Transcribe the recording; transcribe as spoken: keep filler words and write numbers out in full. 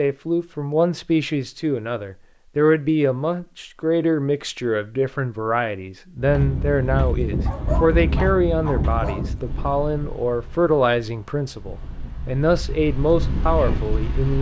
they flew from one species to another, there would be a much greater mixture of different varieties than there now is, for they carry on their bodies the pollen or fertilizing principle, and thus aid most powerfully in the